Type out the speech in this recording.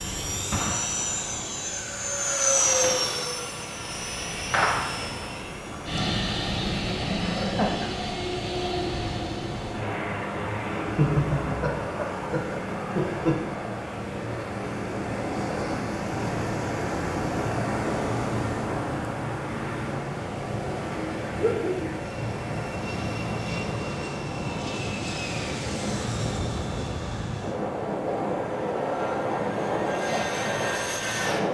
(no speech)